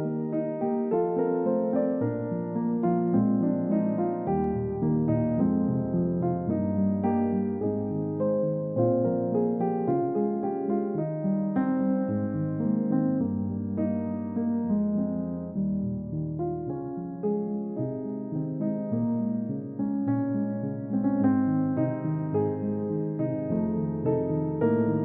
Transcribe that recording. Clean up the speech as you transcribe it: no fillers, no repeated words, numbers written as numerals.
(no speech)